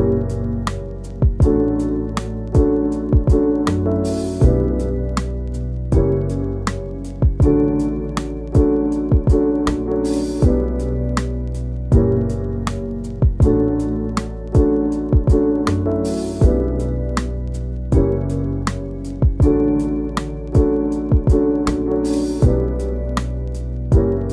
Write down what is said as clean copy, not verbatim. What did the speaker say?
(no speech)